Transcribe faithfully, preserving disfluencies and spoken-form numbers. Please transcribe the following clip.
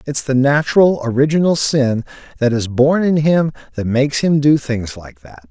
It's the natural, original sin that is born in him that makes him do things like that.